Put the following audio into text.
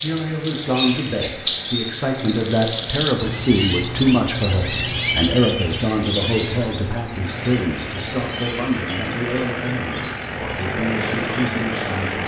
Here I had gone to bed. The excitement of that terrible scene was too much for her, and Erica's gone to the hotel to pack his things to start for London at the early train. We're going to the Cretan side